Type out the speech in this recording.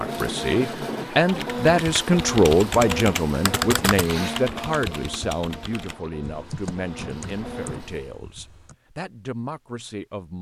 and that is controlled by gentlemen with names that hardly sound beautiful enough to mention in fairy tales. That democracy of